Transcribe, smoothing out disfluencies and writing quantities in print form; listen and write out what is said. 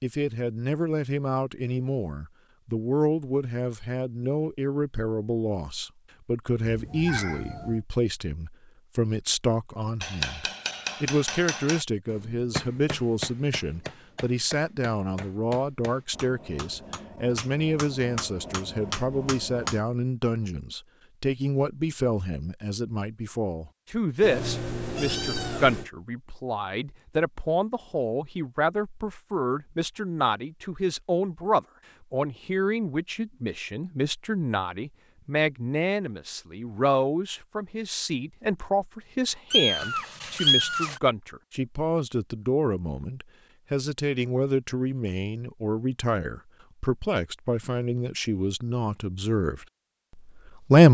If it had never let him out any more, the world would have had no irreparable loss, but could have easily replaced him from its stalk on hand. It was characteristic of his habitual submission that he sat down on the raw, dark staircase, as many of his ancestors had probably sat down in dungeons, taking what befell him as it might befall. To this Mr. Gunter replied that upon the whole he rather preferred Mr. Noddy to his own brother, on hearing which admission Mr. Noddy magnanimously rose from his seat and proffered his hand to Mr. Gunter. She paused at the door a moment, hesitating whether to remain or retire, perplexed by finding that she was not observed.